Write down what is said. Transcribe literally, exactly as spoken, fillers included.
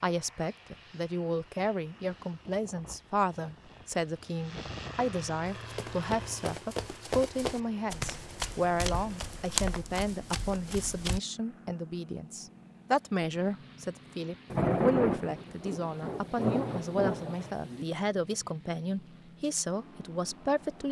"I expect that you will carry your complaisance farther," said the king. "I desire to have Suffolk put into my hands, where alone I can depend upon his submission and obedience." "That measure," said Philip, "will reflect dishonor upon you as well as myself." The head of his companion, he saw it was perfectly